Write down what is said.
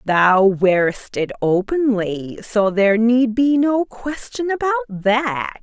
Thou wearest it openly, so there need be no question about that.